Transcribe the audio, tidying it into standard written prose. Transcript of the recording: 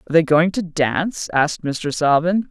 "Are they going to dance?" asked Mr. Salvin.